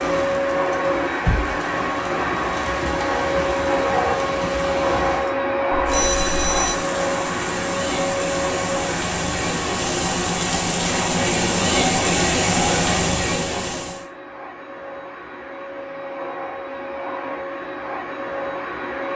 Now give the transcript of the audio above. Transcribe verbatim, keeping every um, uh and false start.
(no speech)